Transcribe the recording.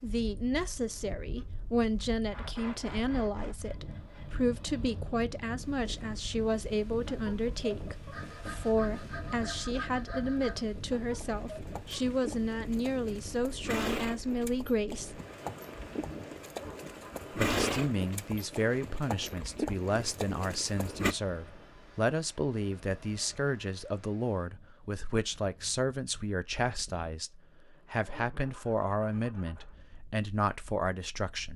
The necessary, when Janet came to analyze it, proved to be quite as much as she was able to undertake, for, as she had admitted to herself, she was not nearly so strong as Millie Grace. But esteeming these very punishments to be less than our sins deserve, let us believe that these scourges of the Lord, with which like servants we are chastised, have happened for our amendment, and not for our destruction.